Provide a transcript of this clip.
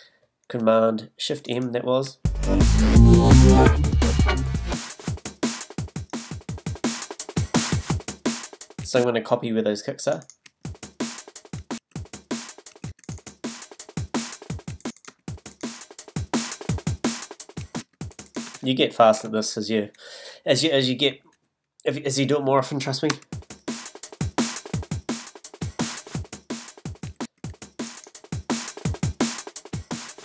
Command Shift M that was. So I'm going to copy where those kicks are. You get fast at this as you do it more often, trust me.